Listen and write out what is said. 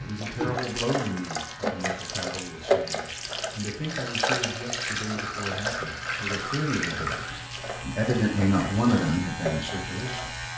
these terrible bogey's of mental capitalization. And they think that was just the day before it happened. So they're clearly into that. Evidently not one of them had been in circulation.